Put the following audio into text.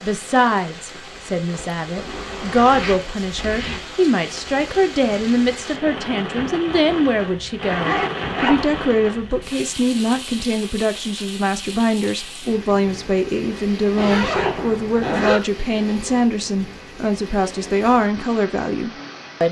"Besides," said Miss Abbott, "God will punish her. He might strike her dead in the midst of her tantrums, and then where would she go?" To be decorative, a bookcase need not contain the productions of the master binders, old volumes by Yves and Delorme, or the work of Roger Payne and Sanderson, unsurpassed as they are in color value.